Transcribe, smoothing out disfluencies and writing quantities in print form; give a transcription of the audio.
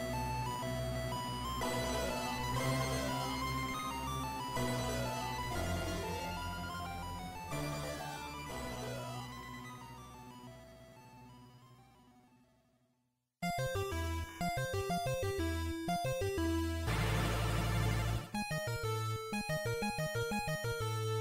(no speech)